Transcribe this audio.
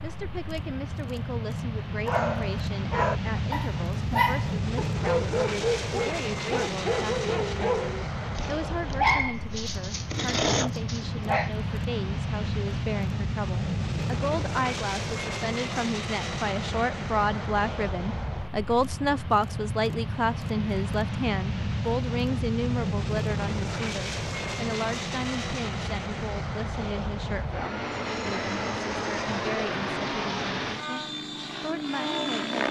Mr. Pickwick and Mr. Winkle listened with great admiration and at intervals conversed with Mrs. Dalzell with very agreeable and fascinating. It was hard work for him to leave her, hard to think that he should not know for days how she was bearing her trouble. A gold eyeglass was suspended from his neck by a short, broad, black ribbon. A gold snuff-box was lightly clasped in his left hand. Gold rings innumerable glittered on his fingers, and a large diamond pin set in gold glistened in his shirt front. Very insipid and inefficient. Lord Mudhead had